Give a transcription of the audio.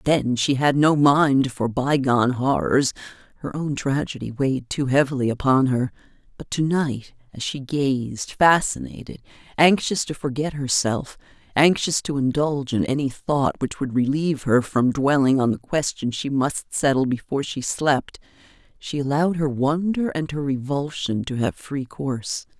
Then she had no mind for bygone horrors. Her own tragedy weighed too heavily upon her. But tonight, as she gazed, fascinated, anxious to forget herself, anxious to indulge in any thought which would relieve her from dwelling on the question she must settle before she slept, she allowed her wonder and her revulsion to have free course.